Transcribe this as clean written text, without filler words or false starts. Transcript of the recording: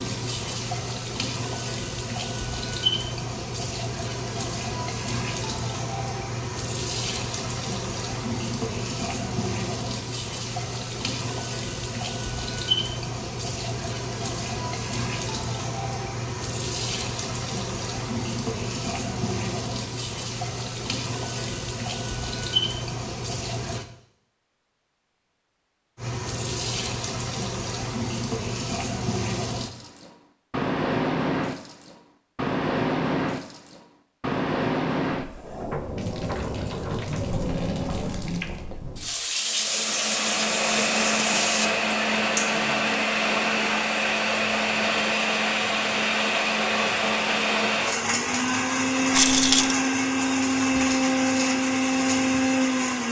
(no speech)